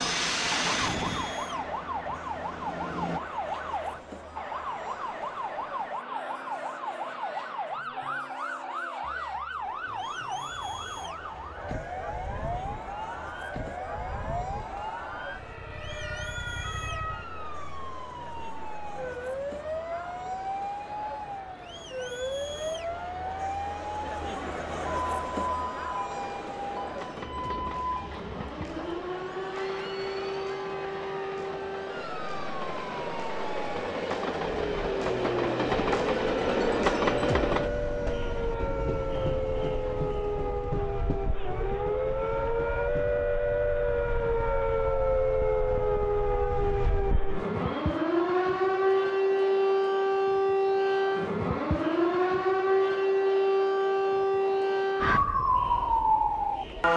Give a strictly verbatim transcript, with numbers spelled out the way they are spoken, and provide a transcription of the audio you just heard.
(no speech)